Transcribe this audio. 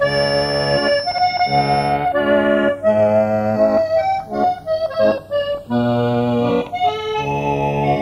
(no speech)